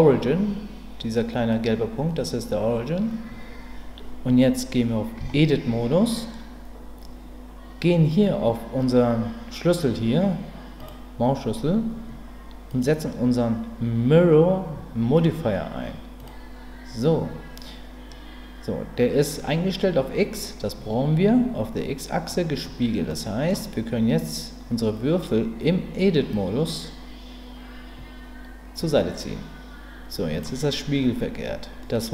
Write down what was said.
Origin, dieser kleine gelbe Punkt, das ist der Origin. Und jetzt gehen wir auf Edit-Modus, gehen hier auf unseren Schlüssel hier, Mausschlüssel, und setzen unseren Mirror Modifier ein. So, der ist eingestellt auf X, das brauchen wir, auf der X-Achse gespiegelt. Das heißt, wir können jetzt unsere Würfel im Edit-Modus zur Seite ziehen. So, jetzt ist das spiegelverkehrt. Das